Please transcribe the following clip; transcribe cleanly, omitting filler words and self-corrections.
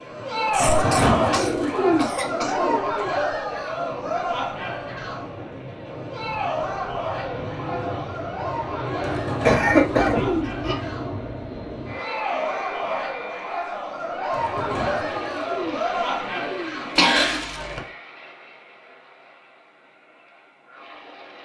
(no speech)